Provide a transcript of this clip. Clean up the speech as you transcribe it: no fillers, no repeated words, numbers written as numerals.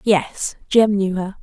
Yes, Jem knew her.